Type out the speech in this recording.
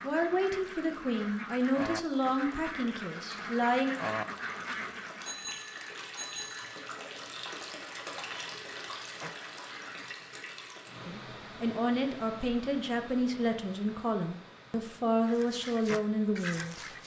While waiting for the Queen, I noticed a long packing case lying. And on it are painted Japanese letters in column. Her father was so alone in the world.